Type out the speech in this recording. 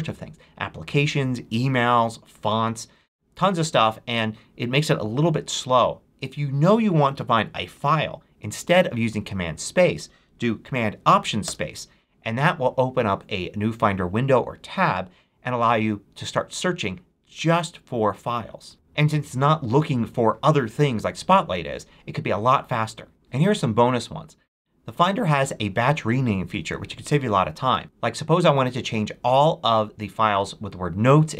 of things. Applications, emails, fonts, tons of stuff, and it makes it a little bit slow. If you know you want to find a file, instead of using Command Space, do Command Option Space, and that will open up a new Finder window or tab and allow you to start searching just for files. And since it's not looking for other things like Spotlight is, it could be a lot faster. And here are some bonus ones. The Finder has a batch rename feature which can save you a lot of time. Like suppose I wanted to change all of the files with the word Notes